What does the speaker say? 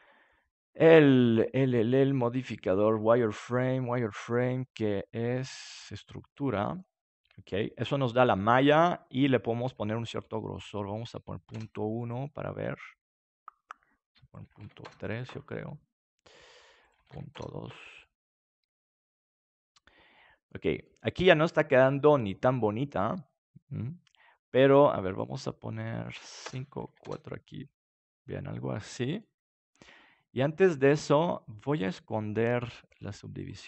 el modificador wireframe, que es estructura. Okay. Eso nos da la malla y le podemos poner un cierto grosor. Vamos a poner 0.1 para ver. Vamos a poner 0.3, yo creo. 0.2. Ok, aquí ya no está quedando ni tan bonita. Pero, a ver, vamos a poner 5, 4 aquí. Bien, algo así. Y antes de eso, voy a esconder la subdivisión.